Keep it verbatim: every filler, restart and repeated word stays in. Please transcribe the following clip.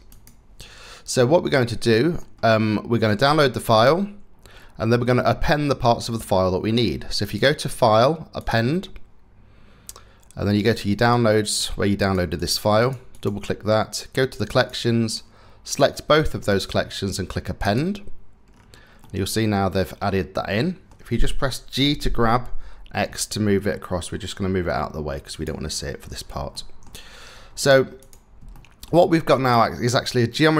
So what we're going to do, um, we're going to download the file, and then we're going to append the parts of the file that we need. So if you go to File, Append, and then you go to your downloads where you downloaded this file, double click that, go to the collections, select both of those collections and click Append. You'll see now they've added that in. If you just press G to grab, X to move it across, we're just going to move it out of the way because we don't want to see it for this part. So what we've got now is actually a geometry